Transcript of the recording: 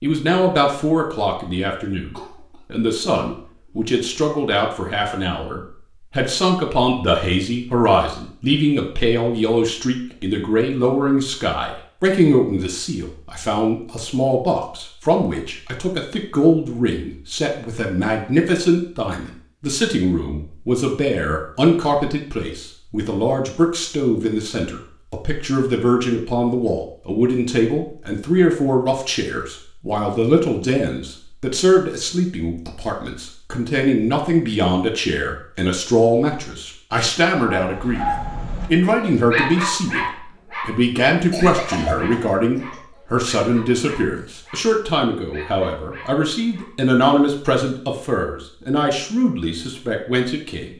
It was now about 4 o'clock in the afternoon, and the sun, which had struggled out for half an hour, had sunk upon the hazy horizon, leaving a pale yellow streak in the gray lowering sky. Breaking open the seal, I found a small box, from which I took a thick gold ring set with a magnificent diamond. The sitting room was a bare, uncarpeted place, with a large brick stove in the center, a picture of the Virgin upon the wall, a wooden table, and 3 or 4 rough chairs, while the little dens that served as sleeping apartments, containing nothing beyond a chair and a straw mattress. I stammered out a greeting, inviting her to be seated, and began to question her regarding her sudden disappearance. A short time ago, however, I received an anonymous present of furs, and I shrewdly suspect whence it came.